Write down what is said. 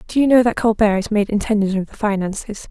Do you know that Colbert is made intendant of the finances?